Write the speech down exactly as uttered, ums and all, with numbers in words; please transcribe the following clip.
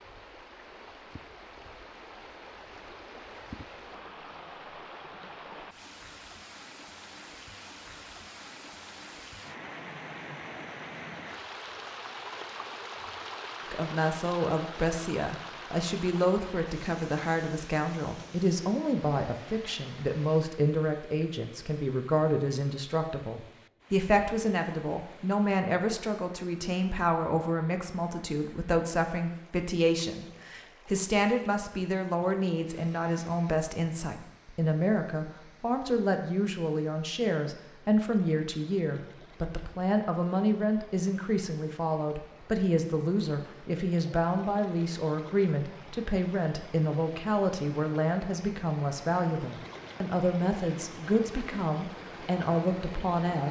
Of Nassau of Brescia. I should be loath for it to cover the heart of a scoundrel. It is only by a fiction that most indirect agents can be regarded as indestructible. The effect was inevitable. No man ever struggled to retain power over a mixed multitude without suffering vitiation. His standard must be their lower needs and not his own best insight. In America, farms are let usually on shares and from year to year, but the plan of a money rent is increasingly followed. But he is the loser if he is bound by lease or agreement to pay rent in the locality where land has become less valuable. In other methods, goods become and are looked upon as